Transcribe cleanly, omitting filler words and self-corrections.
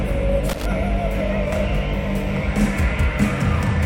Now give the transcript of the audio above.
(no speech)